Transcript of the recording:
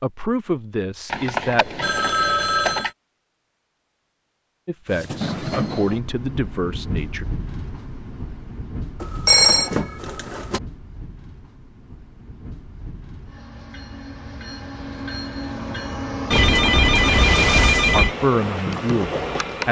A proof of this is that effects according to the diverse nature. Our pheromone group